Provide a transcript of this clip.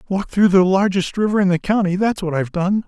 Walk through the largest river in the county, that's what I've done.